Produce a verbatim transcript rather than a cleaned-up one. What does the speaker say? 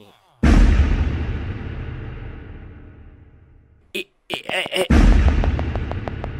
(no speech)